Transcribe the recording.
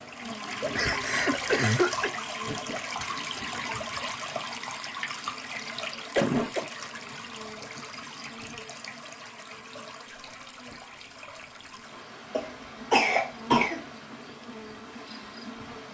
(no speech)